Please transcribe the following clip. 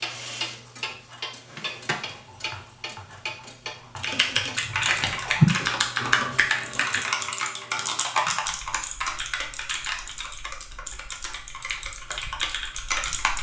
(no speech)